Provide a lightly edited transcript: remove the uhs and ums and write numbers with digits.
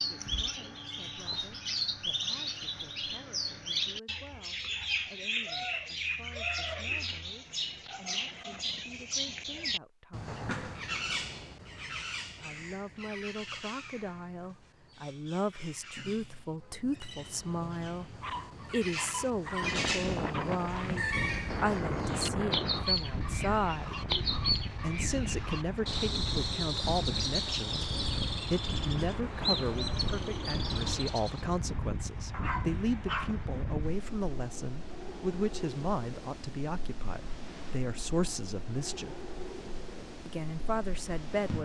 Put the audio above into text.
I love my little crocodile. I love his truthful, toothful smile. It is so wonderful and wide. I like to see it from outside. And since it can never take into account all the connections, it can never cover with perfect accuracy all the consequences. They lead the pupil away from the lesson with which his mind ought to be occupied. They are sources of mischief. Again, and Father said bed was